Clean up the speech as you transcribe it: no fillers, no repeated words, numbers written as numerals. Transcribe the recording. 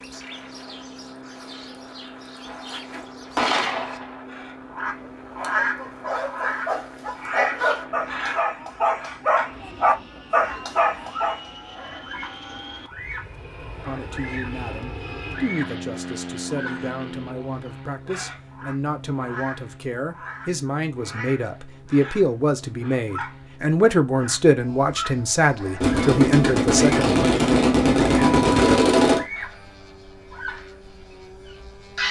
To you, madam, do me the justice to set him down to my want of practice, and not to my want of care. His mind was made up. The appeal was to be made, and Winterbourne stood and watched him sadly till he entered the second one.